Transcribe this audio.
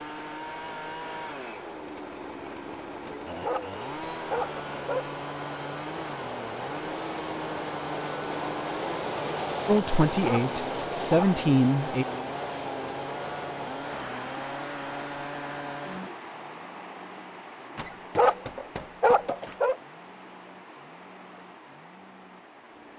Roll 28, 17, 8.